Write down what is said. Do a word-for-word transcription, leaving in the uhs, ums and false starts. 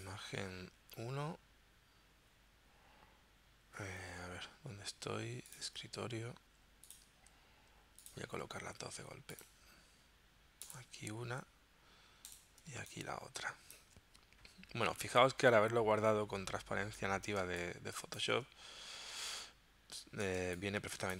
Imagen uno. Eh, a ver, ¿dónde estoy? Escritorio. Voy a colocar las dos de golpe. Aquí una y aquí la otra. Bueno, fijaos que al haberlo guardado con transparencia nativa de, de Photoshop, eh, viene perfectamente